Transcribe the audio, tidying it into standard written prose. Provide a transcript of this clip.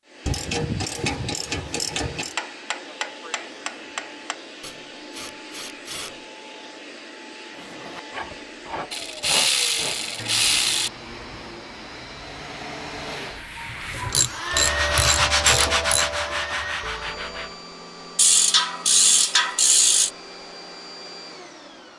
(no speech)